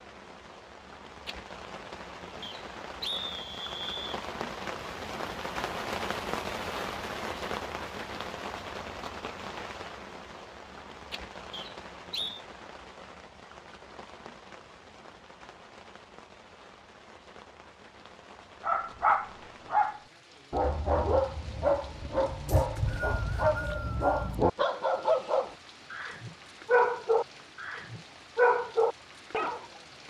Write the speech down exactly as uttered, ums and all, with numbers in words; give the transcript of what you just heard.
(no speech)